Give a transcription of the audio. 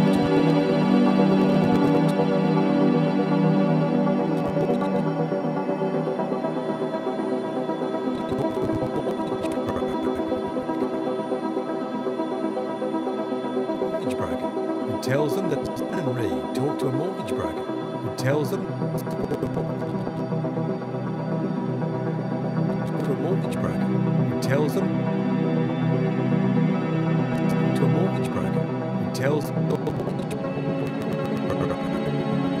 Who tells them that Stan and Reed talk to a mortgage broker who tells them to a mortgage broker who tells them to a mortgage broker who tells them